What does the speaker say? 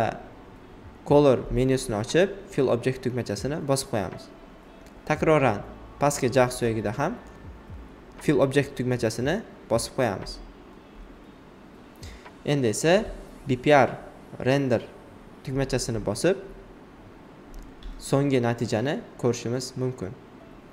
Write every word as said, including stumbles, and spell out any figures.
color menyusini ochib, fill object tugmachasini bosib qo'yamiz. Takroran pastki jag suyagida ham fill object tugmachasini bosib qo'yamiz. Endi esa B P R render tugmachasini bosib, so'nggi natijani ko'rishimiz mumkin.